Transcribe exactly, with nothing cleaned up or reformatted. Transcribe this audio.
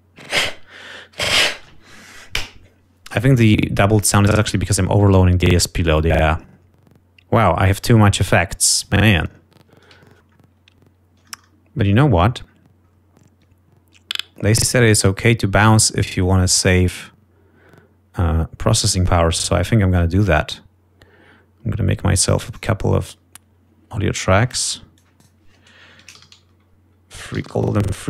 I think the doubled sound is actually because I'm overloading the A S P load, yeah. Wow, I have too much effects, man. But you know what? They said it's okay to bounce if you want to save uh, processing power, so I think I'm going to do that. I'm going to make myself a couple of audio tracks. Free, call them free